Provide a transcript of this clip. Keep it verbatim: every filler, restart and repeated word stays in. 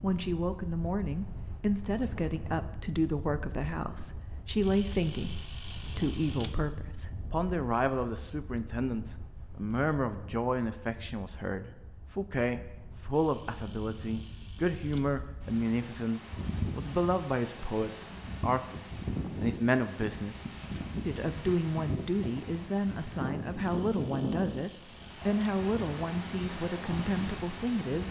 When she woke in the morning, instead of getting up to do the work of the house, she lay thinking, to evil purpose. Upon the arrival of the superintendent, a murmur of joy and affection was heard. Fouquet, full of affability, good humor, and munificence, was beloved by his poets, his artists, and his men of business. Of doing one's duty is then a sign of how little one does it, and how little one sees what a contemptible thing it is